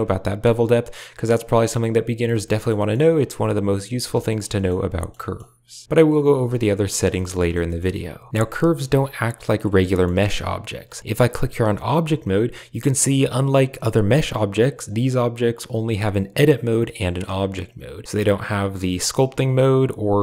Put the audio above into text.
about that bevel depth, because that's probably something that beginners definitely want to know. It's one of the most useful things to know about curves. But I will go over the other settings later in the video. Now, curves don't act like regular mesh objects. If I click here on object mode, you can see unlike other mesh objects, these objects only have an edit mode and an object mode. So they don't have the sculpting mode or